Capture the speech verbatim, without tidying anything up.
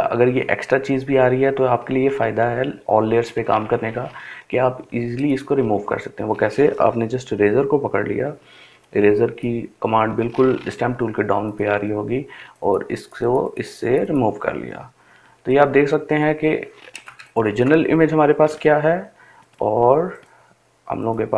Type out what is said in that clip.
अगर ये एक्स्ट्रा चीज़ भी आ रही है तो आपके लिए फ़ायदा है ऑल लेयर्स पे काम करने का कि आप इजीली इसको रिमूव कर सकते हैं। वो कैसे, आपने जस्ट इरेज़र को पकड़ लिया, इरेज़र की कमांड बिल्कुल स्टैम्प टूल के डाउन पे आ रही होगी और इससे वो इससे रिमूव कर लिया। तो ये आप देख सकते हैं कि ओरिजिनल इमेज हमारे पास क्या है और हम लोगों के पास